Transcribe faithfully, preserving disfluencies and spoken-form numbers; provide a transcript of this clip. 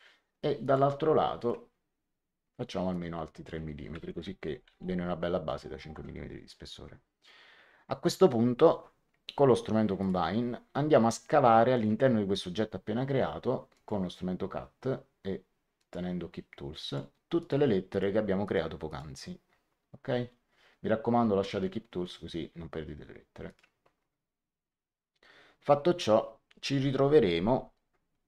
e dall'altro lato facciamo almeno altri tre millimetri, così che viene una bella base da cinque millimetri di spessore. A questo punto, con lo strumento Combine, andiamo a scavare all'interno di questo oggetto appena creato, con lo strumento Cut e tenendo Keep Tools, tutte le lettere che abbiamo creato poc'anzi. Ok? Mi raccomando, lasciate Keep Tools così non perdete le lettere. Fatto ciò, ci ritroveremo